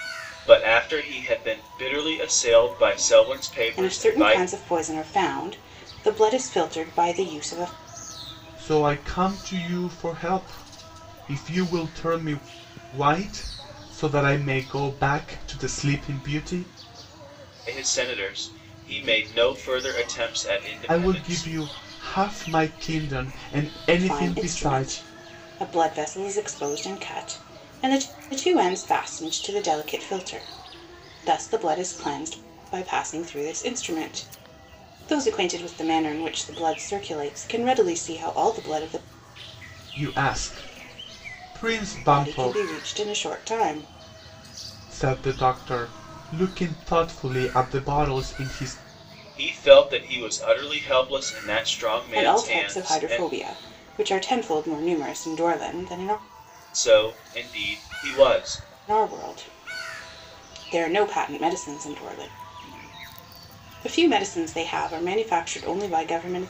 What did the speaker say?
But after he had been bitterly assailed by Selwyn's papers, and if certain kinds of poison are found, the blood is filtered by the use of a... So I come to you for help. If you will turn me white, so that I may go back to the Sleeping Beauty. His senators, he made no further attempts at independence. I will give you half my kingdom and anything besides. A blood vessel is exposed and cut, and the two ends fastened to the delicate filter. Thus the blood is cleansed by passing through this instrument. Those acquainted with the manner in which the blood circulates can readily see how all the blood of the... You ask. Prince Bumpo can be reached in a short time, said the doctor, looking thoughtfully at the bottles in his... He felt that he was utterly helpless in that strong man's hands. And all types of hydrophobia, which are tenfold more numerous in Dorland than in our... So, indeed, he was. In our world. There are no patent medicines in Dorland. The few medicines they have are manufactured only by government